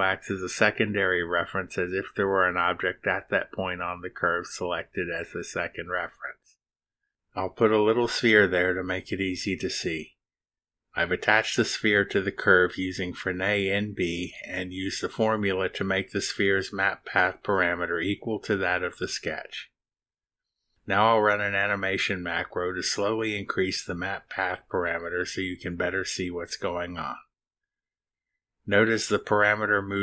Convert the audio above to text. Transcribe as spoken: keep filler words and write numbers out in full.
acts as a secondary reference as if there were an object at that point on the curve selected as the second reference. I'll put a little sphere there to make it easy to see. I've attached the sphere to the curve using Frenet N B and used the formula to make the sphere's map path parameter equal to that of the sketch. Now I'll run an animation macro to slowly increase the map path parameter so you can better see what's going on. Notice the parameter moves